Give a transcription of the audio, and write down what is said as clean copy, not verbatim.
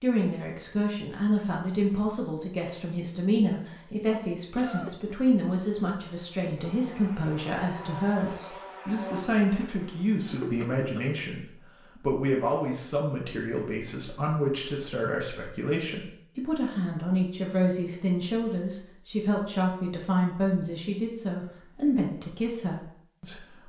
During their excursion Anna found it impossible to guess from his demeanour if Effie's presence between them was as much of a strain to his composure as to hers. It is the scientific use of the imagination, but we have always some material basis on which to start our speculation. She put a hand on each of Rosie's thin shoulders, she felt sharply defined bones as she did so, and bent to kiss her.